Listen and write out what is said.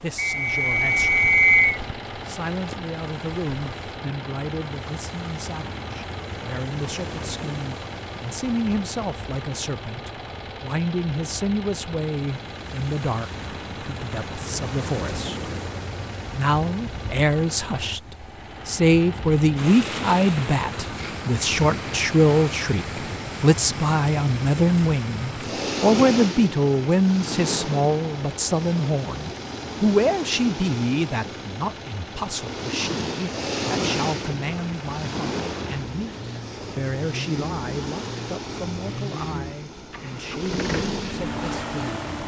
This is your answer. Silently out of the room, then glided the glistening savage, wearing the serpent skin, and seeming himself like a serpent, winding his sinuous way in the dark to the depths of the forest. Now air is hushed, save where the weak-eyed bat, with short shrill shriek, flits by on leathern wing, or where the beetle winds his small but sullen horn. Whoe'er she be, that not impossible she, that shall command my heart, and me, where'er she lie, locked up from mortal eye in shady rings of destiny.